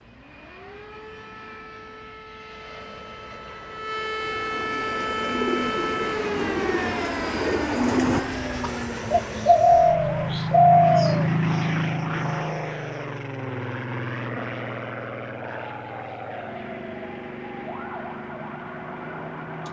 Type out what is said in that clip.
(no speech)